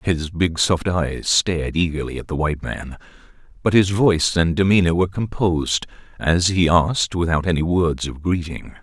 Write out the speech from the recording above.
His big soft eyes stared eagerly at the white man, but his voice and demeanor were composed as he asked without any words of greeting.